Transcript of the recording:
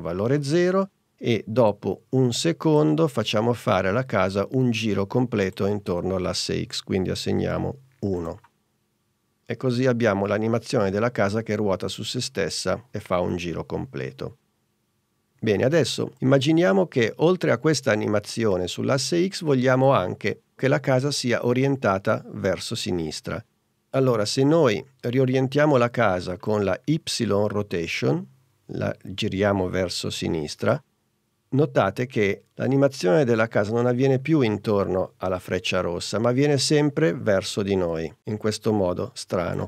valore 0 e dopo un secondo facciamo fare alla casa un giro completo intorno all'asse X, quindi assegniamo 1. E così abbiamo l'animazione della casa che ruota su se stessa e fa un giro completo. Bene, adesso immaginiamo che oltre a questa animazione sull'asse X vogliamo anche che la casa sia orientata verso sinistra. Allora, se noi riorientiamo la casa con la Y rotation, la giriamo verso sinistra, notate che l'animazione della casa non avviene più intorno alla freccia rossa, ma avviene sempre verso di noi, in questo modo strano.